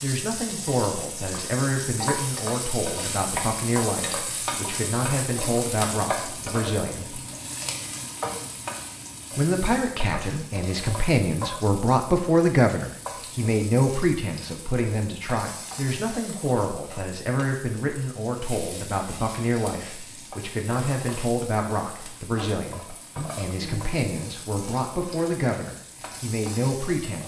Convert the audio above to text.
There's nothing horrible that has ever been written or told about the Buccaneer life which could not have been told about Rock, the Brazilian. When the pirate captain and his companions were brought before the governor, he made no pretense of putting them to trial. There's nothing horrible that has ever been written or told about the Buccaneer life which could not have been told about Rock, the Brazilian, and his companions were brought before the governor. He made no pretense